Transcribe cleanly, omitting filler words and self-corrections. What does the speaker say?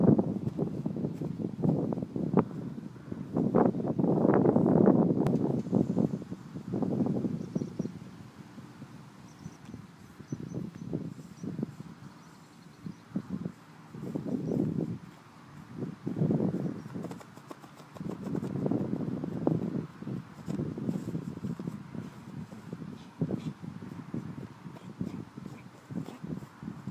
(no speech)